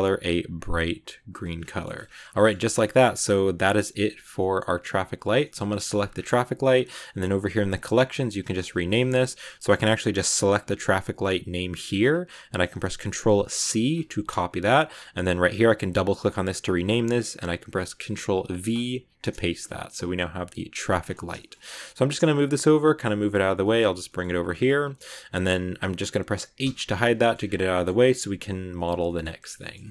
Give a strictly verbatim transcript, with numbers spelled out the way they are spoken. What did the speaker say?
a bright green color. All right, just like that. So that is it for our traffic light. So I'm going to select the traffic light, and then over here in the collections, you can just rename this. So I can actually just select the traffic light name here, and I can press Control C to copy that. And then right here, I can double click on this to rename this, and I can press Control V to paste that. So we now have the traffic light. So I'm just going to move this over, kind of move it out of the way. I'll just bring it over here, and then I'm just going to press H to hide that to get it out of the way so we can model the next thing.